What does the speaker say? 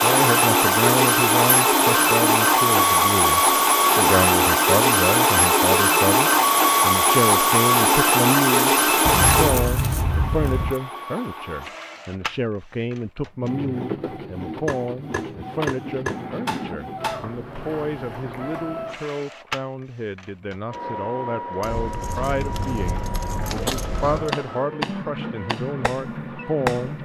Molly had left the brown of his eyes crushed out in the core of the blue. The brown was her father's eyes and her father's father's. When the sheriff came and took my mule, the car, the furniture. And the sheriff came and took my mule, and the corn, and furniture. And the poise of his little pearl-crowned head did there not sit all that wild pride of being, which his father had hardly crushed in his own heart, corn,